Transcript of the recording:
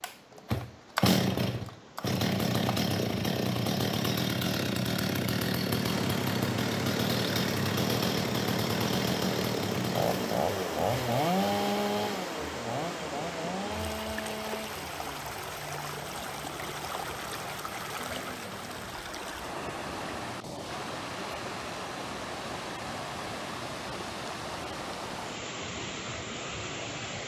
(no speech)